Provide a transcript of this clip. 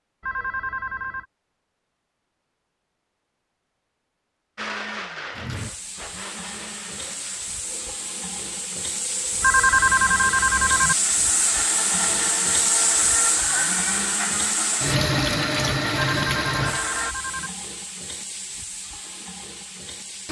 (no speech)